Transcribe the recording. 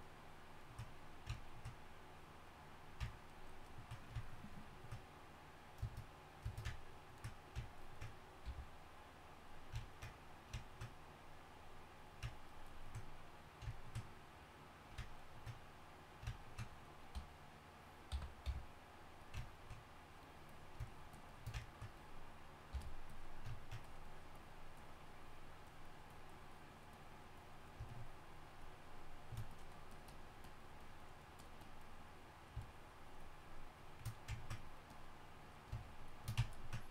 (no speech)